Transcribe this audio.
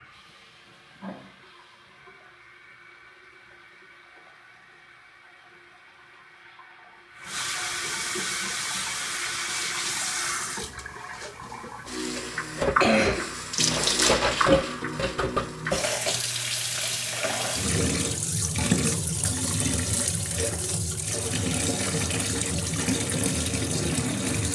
(no speech)